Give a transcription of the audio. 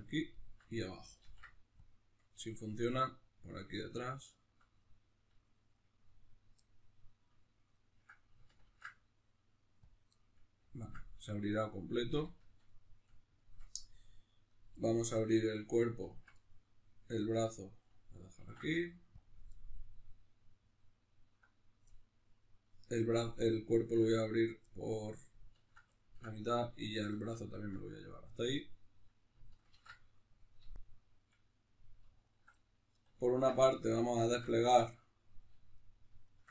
aquí y abajo. Así funciona por aquí detrás. Vale, se abrirá completo. Vamos a abrir el cuerpo, el brazo, voy a dejar aquí. El cuerpo lo voy a abrir por la mitad y ya el brazo también me lo voy a llevar hasta ahí. Por una parte vamos a desplegar